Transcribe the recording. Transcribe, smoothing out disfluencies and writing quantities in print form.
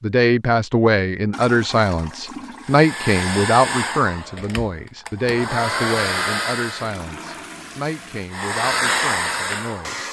The day passed away in utter silence. Night came without recurrence of the noise. The day passed away in utter silence. Night came without recurrence of the noise.